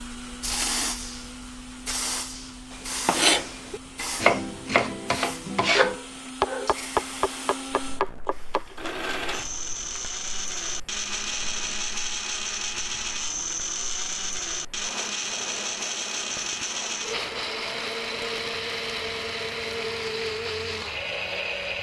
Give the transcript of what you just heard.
(no speech)